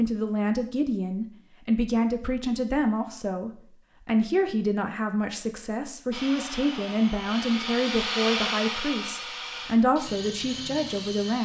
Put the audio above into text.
into the land of Gideon, and began to preach unto them also. And here he did not have much success, for he was taken and bound and carried before the high priest, and also the chief judge over the land.